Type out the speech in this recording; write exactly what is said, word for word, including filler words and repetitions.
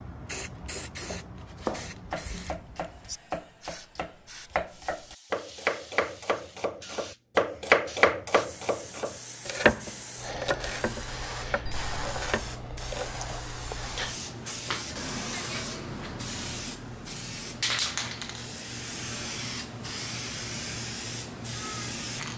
(no speech)